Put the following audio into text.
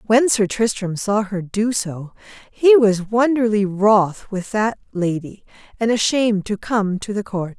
When Sir Tristram saw her do so, he was wonderly wroth with that lady, and ashamed to come to the court.